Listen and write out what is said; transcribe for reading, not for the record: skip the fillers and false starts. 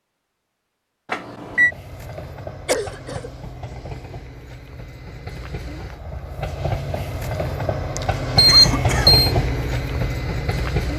(no speech)